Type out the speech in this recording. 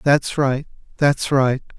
That's right. That's right.